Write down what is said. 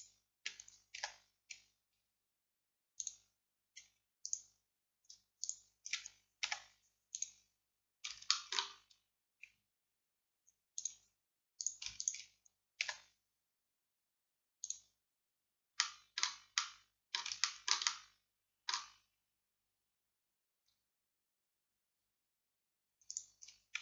(no speech)